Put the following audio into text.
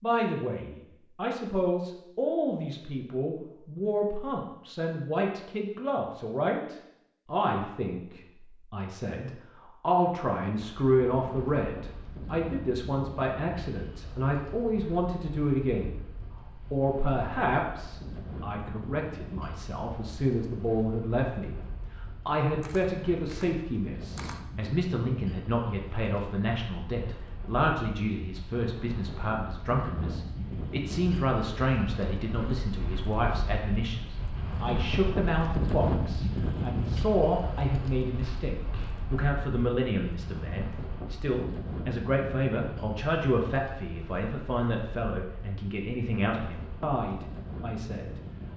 By the way, I suppose all these people wore pumps and white kid gloves, all right?" "I think," I said, "I'll try and screw it off the red. I did this once by accident, and I've always wanted to do it again. Or perhaps," I corrected myself as soon as the ball had left me, "I had better give a safety miss." As Mr. Lincoln had not yet paid off the national debt, largely due to his first business partner's drunkenness, it seemed rather strange that he did not listen to his wife's admonitions. I shook them out of the box and saw I had made a mistake. "Look out for the millennium, Mr. Mann. Still, as a great favor, I'll charge you a fat fee if I ever find that fellow and can get anything out of him." "I said,